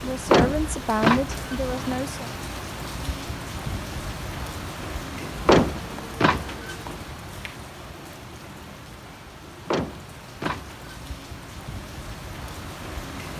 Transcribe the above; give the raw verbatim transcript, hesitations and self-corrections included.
The servants abounded, and there was no servant.